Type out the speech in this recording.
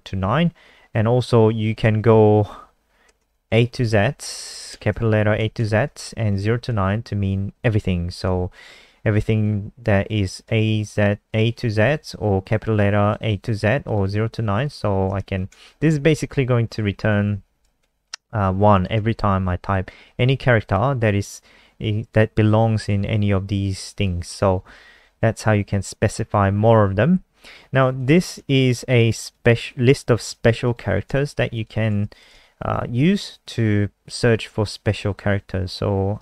to 9, and also you can go A to Z, capital letter A to Z, and 0 to 9 to mean everything. So everything that is A to Z, or capital letter A to Z, or 0 to 9. So this is basically going to return 1 every time I type any character that belongs in any of these things. So that's how you can specify more of them. Now this is a list of special characters that you can use to search for special characters. So